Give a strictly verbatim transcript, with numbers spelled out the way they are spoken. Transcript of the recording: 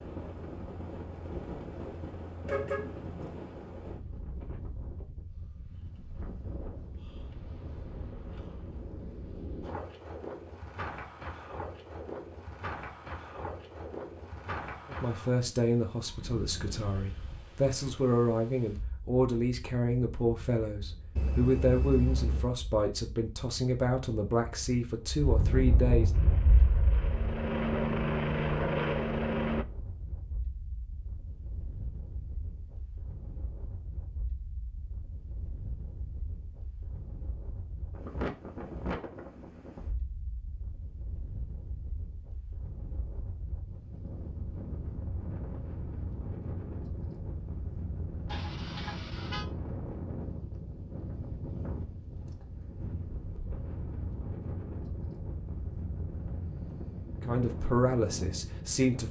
My first day in the hospital at Scutari. Vessels were arriving and orderlies carrying the poor fellows, who with their wounds and frostbites had been tossing about on the Black Sea for two or three days. Kind of paralysis seemed to